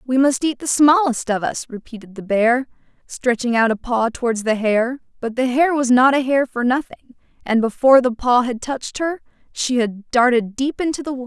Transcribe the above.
"We must eat the smallest of us," repeated the bear, stretching out a paw towards the hare. But the hare was not a hare for nothing, and before the paw had touched her, she had darted deep into the